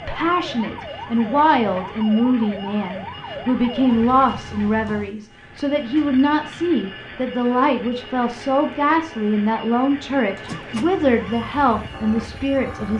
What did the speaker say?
passionate and wild and moody man, who became lost in reveries, so that he would not see that the light which fell so ghastly in that lone turret withered the health and the spirits of his